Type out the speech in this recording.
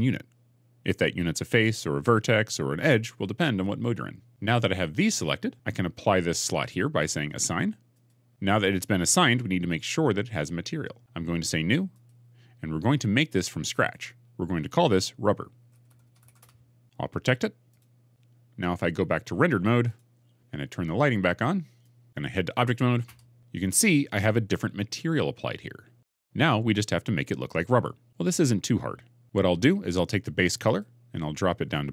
unit. If that unit's a face or a vertex or an edge will depend on what mode you're in. Now that I have these selected, I can apply this slot here by saying assign. Now that it's been assigned, we need to make sure that it has a material. I'm going to say new, and we're going to make this from scratch. We're going to call this rubber. I'll protect it. Now if I go back to rendered mode, and I turn the lighting back on, and I head to object mode, you can see I have a different material applied here. Now we just have to make it look like rubber. Well, this isn't too hard. What I'll do is I'll take the base color, and I'll drop it down to